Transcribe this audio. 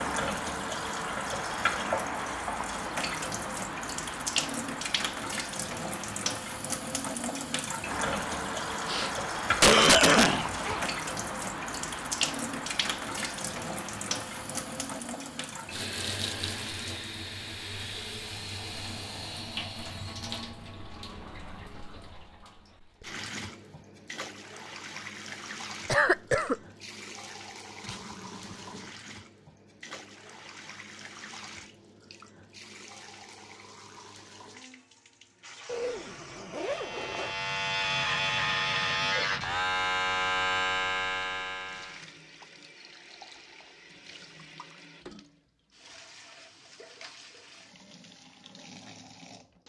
(no speech)